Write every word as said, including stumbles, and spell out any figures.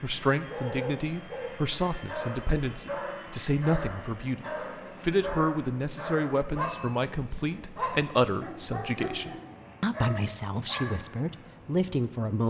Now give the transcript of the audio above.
Her strength and dignity, her softness and dependency, to say nothing of her beauty, fitted her with the necessary weapons for my complete and utter subjugation. Not by myself, she whispered, lifting for a moment